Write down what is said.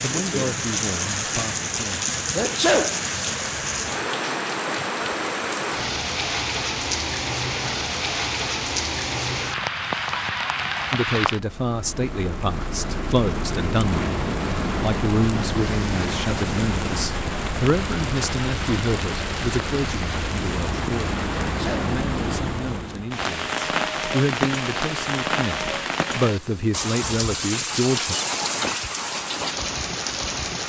The window is evil and the closet too. Shoot! Indicated a far statelier past, closed and dungeon, like the rooms within those shuttered rooms. The Reverend Mr. Matthew Herbert was a clergyman of the Welsh Court, a man of some note and influence, who had been the personal friend both of his late relative George